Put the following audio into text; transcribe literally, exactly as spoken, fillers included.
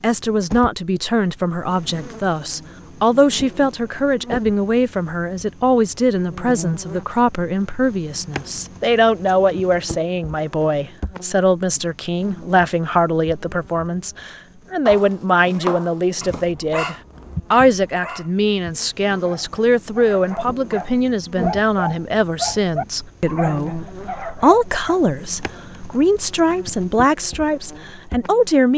Esther was not to be turned from her object thus, although she felt her courage ebbing away from her as it always did in the presence of the Cropper imperviousness. "They don't know what you are saying, my boy," said old Mister King, laughing heartily at the performance. "And they wouldn't mind you in the least if they did. Isaac acted mean and scandalous clear through, and public opinion has been down on him ever since." It row. All colors, green stripes and black stripes, and oh dear me,